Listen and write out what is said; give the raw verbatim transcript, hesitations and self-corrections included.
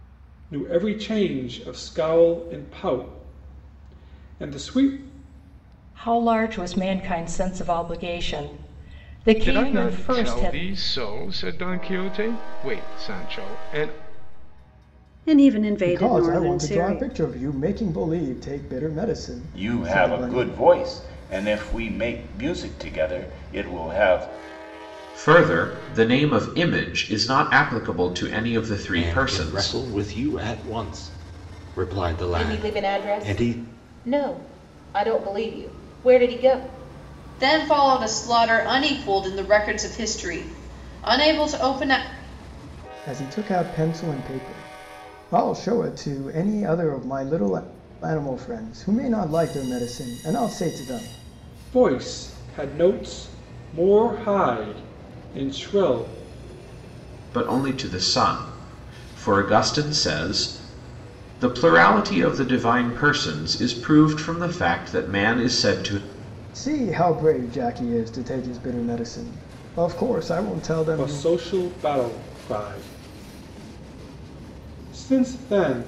knew every change of scowl and pout, and the sweet... How large was mankind's sense of obligation? The Did I not first tell had... thee so, said Don Quixote. Wait, Sancho, and... And even invaded because northern I want to Syria. Draw a picture of you making believe take bitter medicine. You have a good voice, and if we make music together, it will have... Further, the name of image is not applicable to any of the three and persons. And wrestle with you at once, replied the lad. Did he leave an address? And he... No, I don't believe you. Where did he go? Then followed a slaughter unequaled in the records of history. Unable to open up... As he took out pencil and paper, I'll show it to any other of my little animal friends who may not like their medicine, and I'll say to them... Voice had notes more high and shrill. But only to the Son. For Augustine says, the plurality of the divine persons is proved from the fact that man is said to... See how brave Jackie is to take his bitter medicine. Of course, I won't tell them... A social battle cry. Since then,